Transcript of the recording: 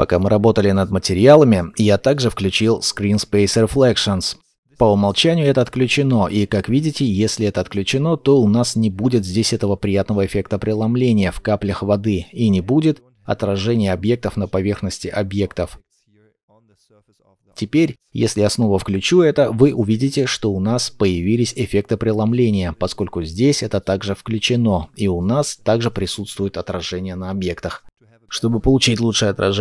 Пока мы работали над материалами, я также включил Screen Space Reflections. По умолчанию это отключено, и как видите, если это отключено, то у нас не будет здесь этого приятного эффекта преломления в каплях воды, и не будет отражения объектов на поверхности объектов. Теперь, если я снова включу это, вы увидите, что у нас появились эффекты преломления, поскольку здесь это также включено, и у нас также присутствует отражение на объектах. Чтобы получить лучшее отражение